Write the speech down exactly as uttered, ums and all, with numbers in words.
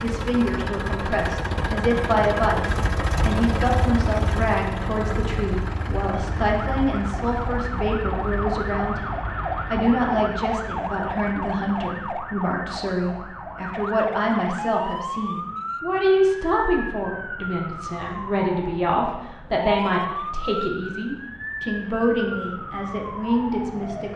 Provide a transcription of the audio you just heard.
His fingers were compressed, as if by a vice, and he felt himself dragged towards the tree, while a stifling and sulphurous vapor rose around him. "I do not like jesting about Herne the Hunter," remarked Surrey, "after what I myself have seen." "What are you stopping for?" demanded Sam, ready to be off, that they might take it easy. King bodingly, as it winged its mystic